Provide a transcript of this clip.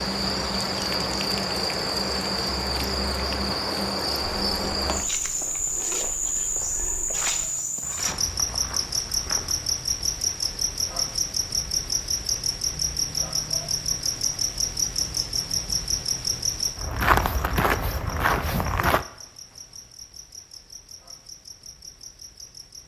(no speech)